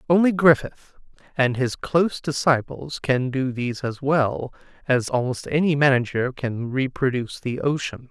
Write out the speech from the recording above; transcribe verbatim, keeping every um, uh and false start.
Only Griffith and his close disciples can do these as well, as almost any manager can reproduce the ocean.